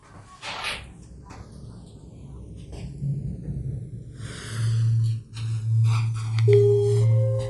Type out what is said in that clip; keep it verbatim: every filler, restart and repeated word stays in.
(no speech)